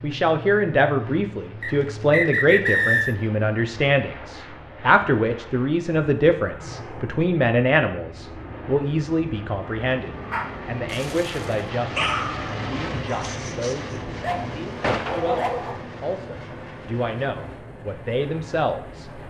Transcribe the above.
We shall here endeavor briefly to explain the great difference in human understandings, after which the reason of the difference between men and animals will easily be comprehended, and the anguish of thy justice being just those who well, also do I know what they themselves